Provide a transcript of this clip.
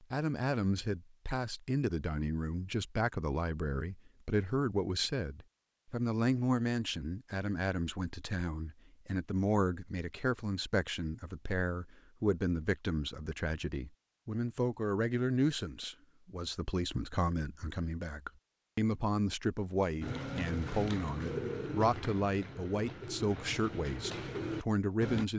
Adam Adams had passed into the dining room just back of the library, but had heard what was said. From the Langmore mansion, Adam Adams went to town, and at the morgue made a careful inspection of the pair who had been the victims of the tragedy. "Womenfolk are a regular nuisance," was the policeman's comment on coming back. He came upon the strip of white and, pulling on it, brought to light a white silk shirtwaist, torn to ribbons